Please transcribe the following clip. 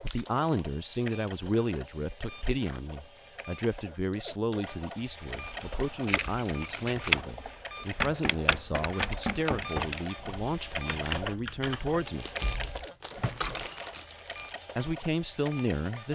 The islanders, seeing that I was really adrift, took pity on me. I drifted very slowly to the eastward, approaching the island slantingly, and presently I saw with hysterical relief the launch come around and return towards me. As we came still nearer,